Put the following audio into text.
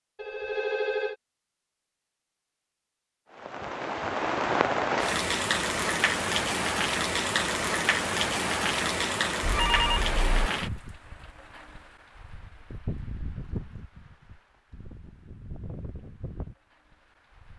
(no speech)